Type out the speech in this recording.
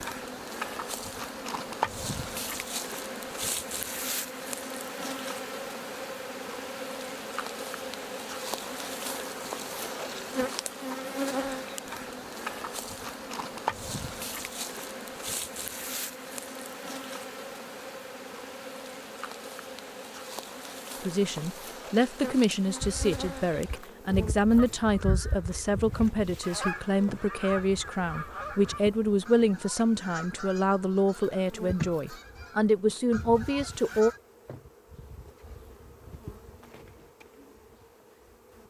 Position left the commissioners to sit at Berwick and examine the titles of the several competitors who claimed the precarious crown, which Edward was willing for some time to allow the lawful heir to enjoy. And it was soon obvious to all